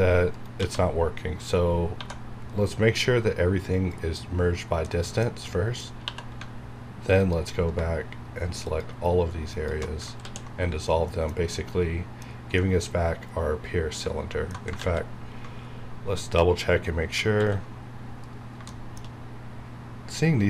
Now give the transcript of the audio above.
that it's not working. So let's make sure that everything is merged by distance first. Then let's go back and select all of these areas and dissolve them, basically giving us back our pure cylinder. In fact, let's double check and make sure. Seeing these